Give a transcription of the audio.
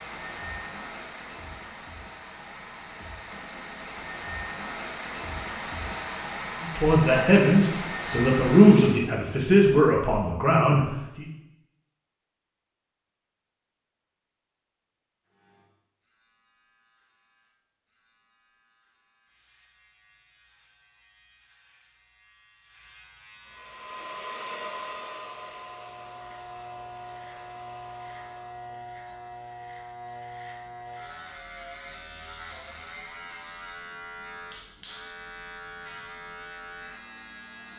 toward the heavens, so that the roofs of the edifices were upon the ground,